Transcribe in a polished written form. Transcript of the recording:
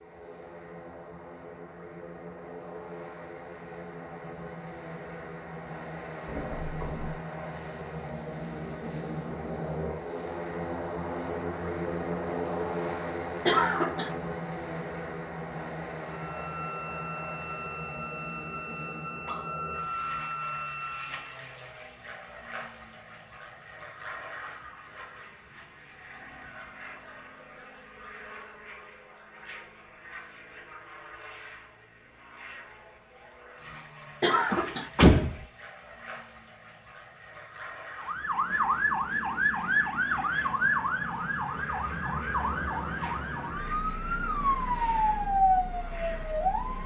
(no speech)